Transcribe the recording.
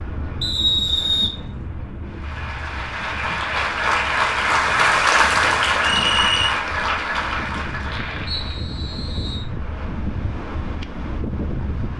(no speech)